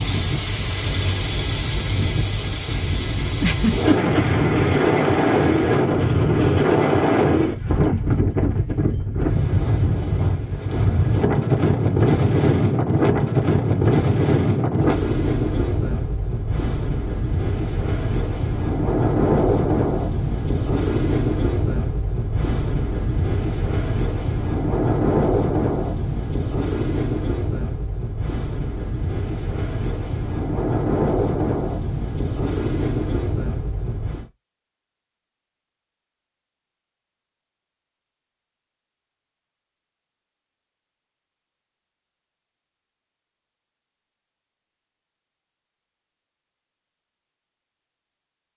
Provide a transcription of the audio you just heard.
(no speech)